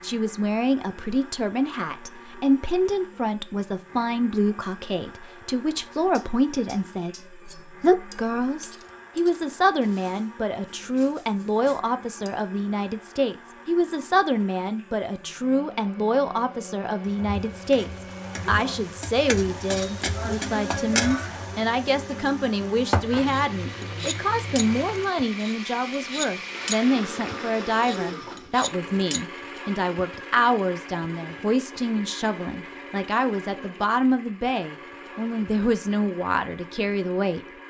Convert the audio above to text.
She was wearing a pretty turban hat, and pinned in front was a fine blue cockade, to which Flora pointed and said, "Look, girls." He was a Southern man, but a true and loyal officer of the United States. "I should say we did," replied Timmins, "and I guess the company wished we hadn't. It cost them more money than the job was worth. Then they sent for a diver. That was me, and I worked hours down there, hoisting and shoveling, like I was at the bottom of the bay, only there was no water to carry the weight.